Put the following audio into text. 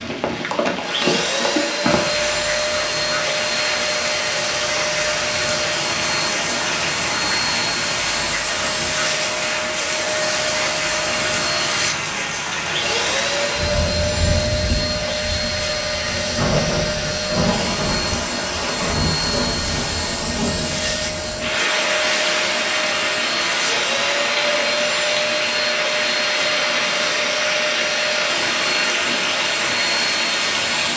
(no speech)